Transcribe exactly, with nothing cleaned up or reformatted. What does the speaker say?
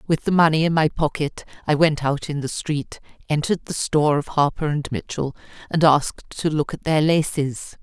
With the money in my pocket, I went out in the street, entered the store of Harper and Mitchell, and asked to look at their laces.